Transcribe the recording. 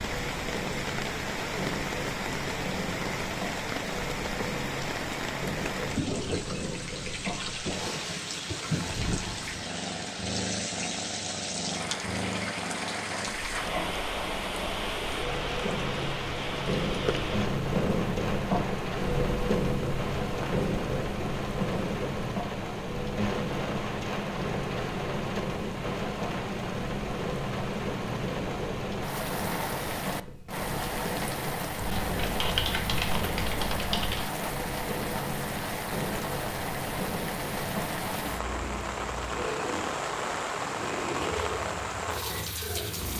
(no speech)